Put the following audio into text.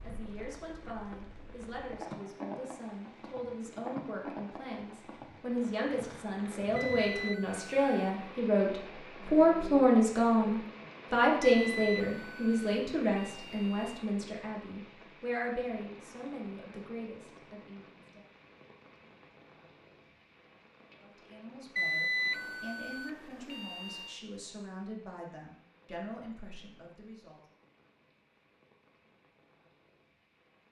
As the years went by, his letters to his oldest son told of his own work and plans. When his youngest son sailed away to live in Australia, he wrote, "Poor Plorn is gone." 5 days later, he was laid to rest in Westminster Abbey, where are buried so many of the greatest of England's dead. Animals better, and in her country homes, she was surrounded by them. General impression of the result.